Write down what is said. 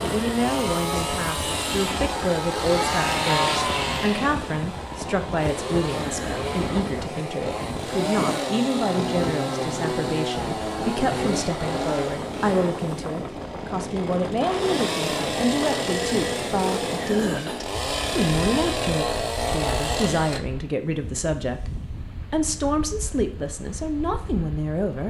We now wind a path through a thick grove of old thatched doors, and Catherine, struck by its gloomy aspect and eager to enter it, could not, even by the General's disapprobation, be kept from stepping forward. "I will look into it. Cost me what it may, I will look into it, and directly too, by daylight. Morning after it," he added, desiring to get rid of the subject. "And storms and sleeplessness are nothing when they are over.